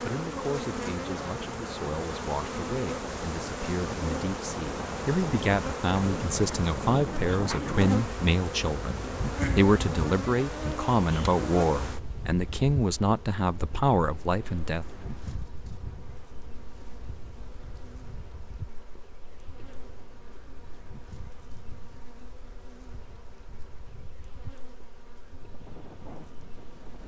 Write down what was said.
but in the course of ages much of the soil was washed away and disappeared in the deep sea. Here he begat a family consisting of 5 pairs of twin male children. They were to deliberate in common about war, and the king was not to have the power of life and death.